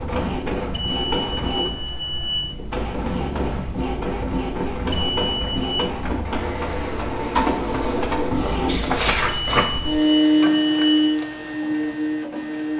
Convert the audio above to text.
(no speech)